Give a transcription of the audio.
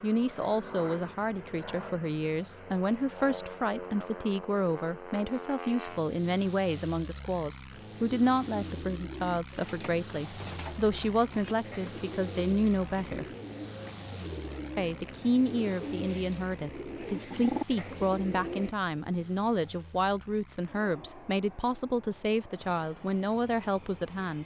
Eunice also was a hardy creature for her years, and when her first fright and fatigue were over, made herself useful in many ways among the squaws, who did not let the pretty child suffer greatly, though she was neglected because they knew no better. The keen ear of the Indian heard it. His fleet feet brought him back in time, and his knowledge of wild roots and herbs made it possible to save the child when no other help was at hand.